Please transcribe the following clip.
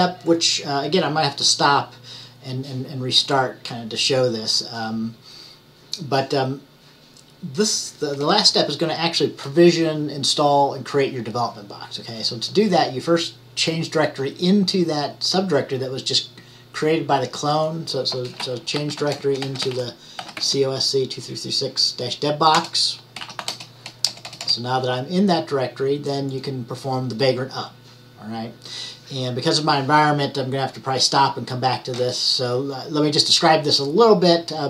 Which again, I might have to stop and restart kind of to show this. The last step is going to actually provision, install, and create your development box. Okay, so to do that, you first change directory into that subdirectory that was just created by the clone. So change directory into the COSC 2336-deb box. So now that I'm in that directory, then you can perform the vagrant up. All right, and because of my environment, I'm going to have to probably stop and come back to this. So let me just describe this a little bit